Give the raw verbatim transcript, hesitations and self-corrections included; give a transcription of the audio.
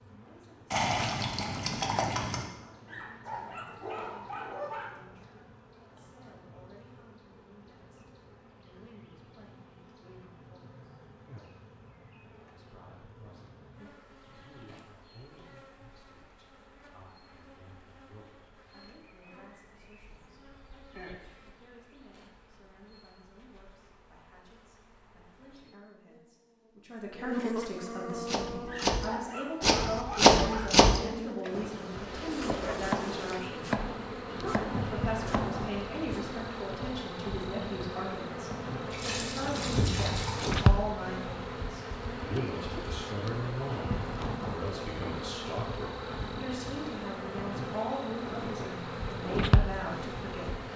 Which are the characteristics of the state. I was able to develop the abilities of intangible reasoning and for that interaction. The professor was paying any respectful attention to his nephew's arguments. He tried to reject all nine arguments. You must have discovered them wrong, or else become a stockbroker. There seemed to have renounced all root of his own, and made a vow to forget.